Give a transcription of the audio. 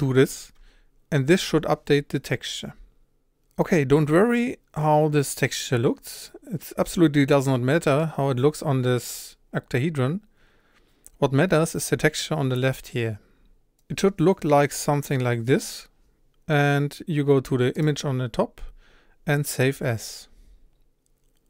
do this, and this should update the texture. Okay, don't worry how this texture looks. It absolutely does not matter how it looks on this octahedron. What matters is the texture on the left here. It should look like something like this, and you go to the image on the top and save as.